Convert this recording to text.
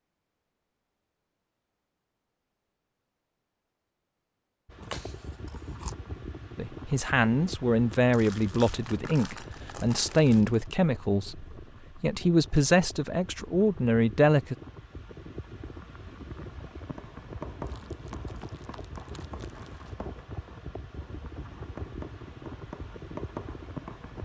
His hands were invariably blotted with ink, and stained with chemicals, yet he was possessed of extraordinary delicacy.